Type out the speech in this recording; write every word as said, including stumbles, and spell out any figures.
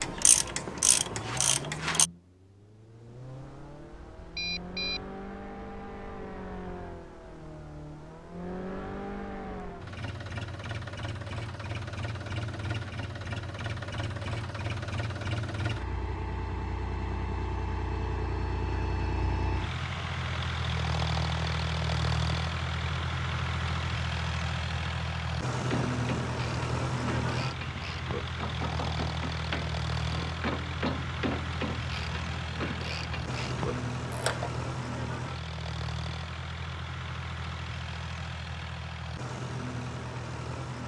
(no speech)